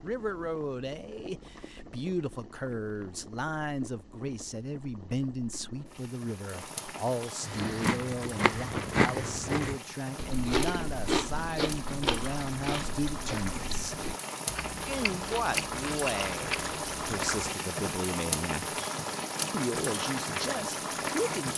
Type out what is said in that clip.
River road, eh? Beautiful curves, lines of grace at every bend and sweep of the river. All steel rail and black ballast single track, and not a siren from the roundhouse to the turnpikes. In what way? Persisted the bibliomaniac. As you suggest, you can